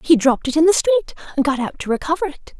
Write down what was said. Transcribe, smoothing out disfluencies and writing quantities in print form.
He dropped it in the street and got out to recover it.